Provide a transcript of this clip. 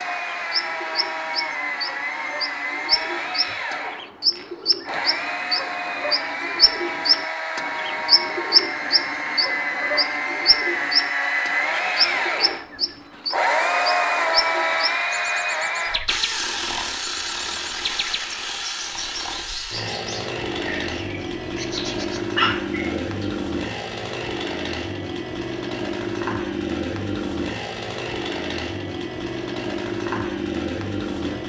(no speech)